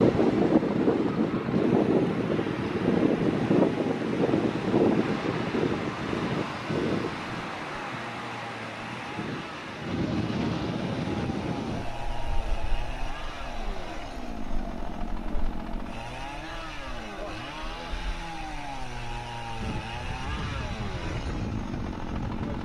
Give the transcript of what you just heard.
(no speech)